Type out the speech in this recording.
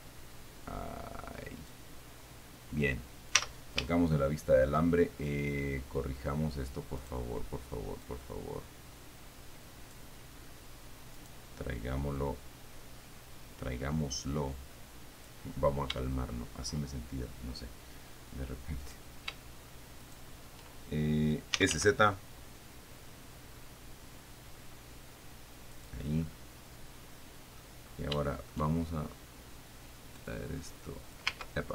Bien, salgamos de la vista del alambre. Corrijamos esto, por favor, por favor, por favor. Traigámoslo. Vamos a calmarnos. Así me sentía, no sé, de repente. SZ. Ahí. Y ahora vamos a traer esto. Epa.